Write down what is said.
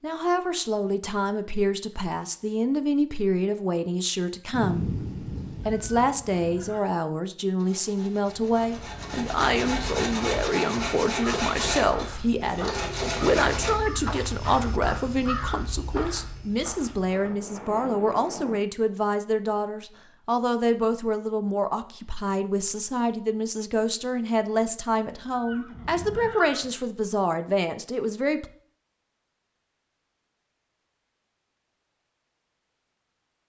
Now, however slowly time appears to pass, the end of any period of waiting is sure to come, and its last days or hours generally seem to melt away. "And I am so very unfortunate myself," he added, "when I try to get an autograph of any consequence." Mrs. Blair and Mrs. Barlow were also ready to advise their daughters, although they both were a little more occupied with society than Mrs. Gostar, and had less time at home. As the preparations for the bazaar advanced, it was very